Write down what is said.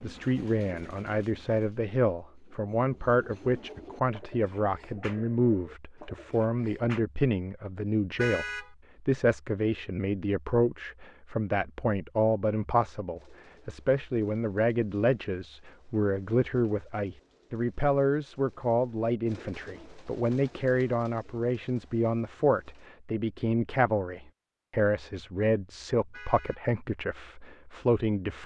The street ran on either side of the hill, from one part of which a quantity of rock had been removed to form the underpinning of the new jail. This excavation made the approach from that point all but impossible, especially when the ragged ledges were a-glitter with ice. The repellers were called light infantry, but when they carried on operations beyond the fort, they became cavalry. Harris's red silk pocket handkerchief floating